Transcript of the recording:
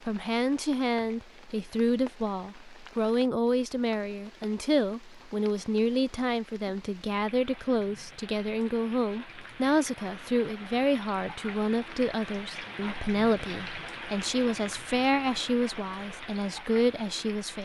From hand to hand they threw the ball, growing always the merrier, until, when it was nearly time for them to gather the clothes together and go home, Nausicaa threw it very hard to one of the others, Penelope, and she was as fair as she was wise, and as good as she was fair.